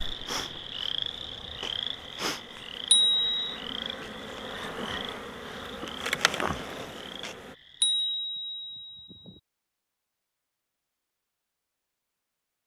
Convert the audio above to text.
(no speech)